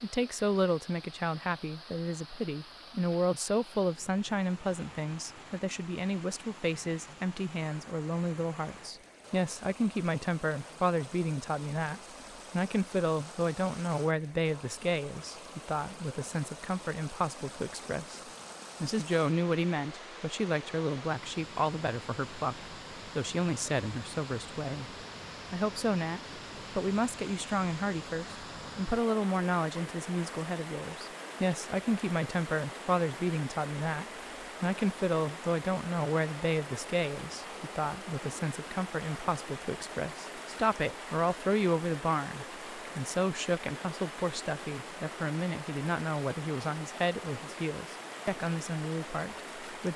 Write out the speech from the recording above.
It takes so little to make a child happy that it is a pity, in a world so full of sunshine and pleasant things, that there should be any wistful faces, empty hands, or lonely little hearts. Yes, I can keep my temper. Father's beating taught me that. And I can fiddle, though I don't know where the Bay of Biscay is, he thought, with a sense of comfort impossible to express. Mrs. Joe knew what he meant, but she liked her little black sheep all the better for her pluck, though she only said in her soberest way, "I hope so, Nat, but we must get you strong and hearty first, and put a little more knowledge into this musical head of yours." Yes, I can keep my temper. Father's beating taught me that. And I can fiddle, though I don't know where the Bay of Biscay is, he thought, with a sense of comfort impossible to express. "Stop it, or I'll throw you over the barn." And so shook and hustled poor Stuffy, that for a minute he did not know whether he was on his head or his heels. Check on this unruly part. With